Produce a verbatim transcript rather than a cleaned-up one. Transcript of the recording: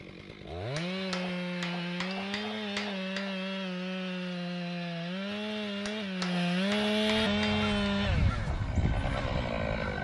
(no speech)